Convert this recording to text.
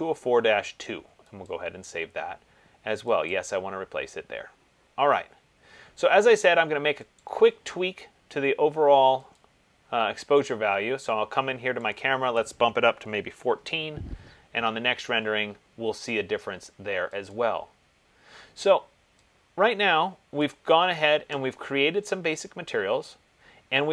204-2, and we'll go ahead and save that as well. Yes, I want to replace it there. All right. So as I said, I'm going to make a quick tweak to the overall exposure value. So I'll come in here to my camera. Let's bump it up to maybe 14. And on the next rendering, we'll see a difference there as well. So right now, we've gone ahead and we've created some basic materials.